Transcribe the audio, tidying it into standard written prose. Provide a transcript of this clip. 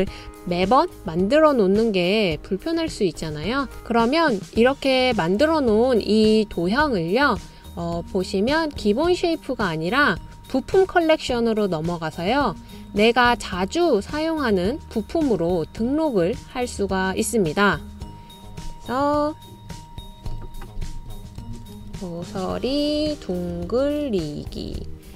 매번 만들어 놓는 게 불편할 수 있잖아요. 그러면 이렇게 만들어 놓은 이 도형을요, 보시면 기본 쉐이프가 아니라 부품 컬렉션으로 넘어가서요, 내가 자주 사용하는 부품으로 등록을 할 수가 있습니다. 그래서 모서리 둥글리기